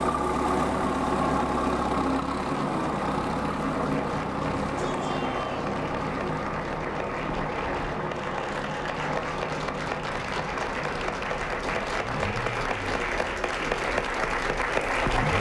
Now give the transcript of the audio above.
(no speech)